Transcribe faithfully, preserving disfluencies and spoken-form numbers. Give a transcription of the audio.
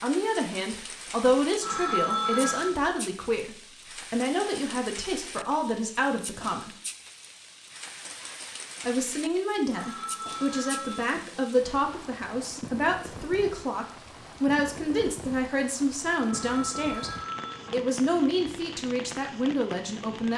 On the other hand, although it is trivial, it is undoubtedly queer, and I know that you have a taste for all that is out of the common. I was sitting in my den, which is at the back of the top of the house, about three o'clock, when I was convinced that I heard some sounds downstairs. It was no mean feat to reach that window ledge and open that